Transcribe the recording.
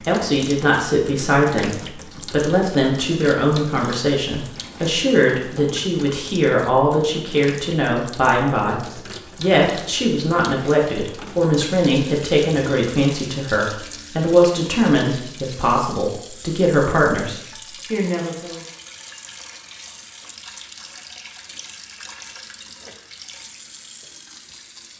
Elsie did not sit beside them, but left them to their own conversation, assured that she would hear all that she cared to know by and by. Yet she was not neglected, for Miss Rennie had taken a great fancy to her, and was determined, if possible, to get her partners. You're never bored.